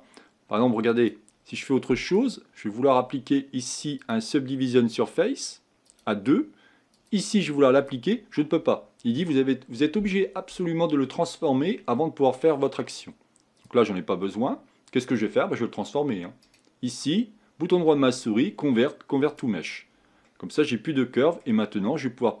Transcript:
Par exemple, regardez, si je fais autre chose, je vais vouloir appliquer ici un Subdivision Surface à 2. Ici, je vais vouloir l'appliquer, je ne peux pas. Il dit, vous êtes obligé absolument de le transformer avant de pouvoir faire votre action. Donc là, j'en ai pas besoin. Qu'est-ce que je vais faire? Je vais le transformer. Ici, bouton droit de ma souris, Convert to Mesh. Comme ça, j'ai plus de curve et maintenant, je vais pouvoir